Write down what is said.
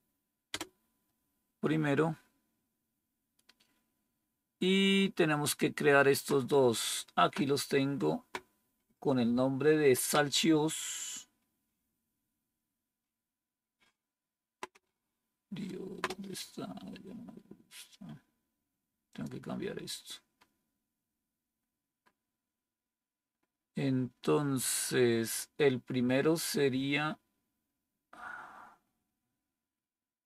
primero. Y tenemos que crear estos dos. Aquí los tengo con el nombre de Salchios. Dios, ¿dónde está? Ya no me gusta. Tengo que cambiar esto. Entonces, el primero sería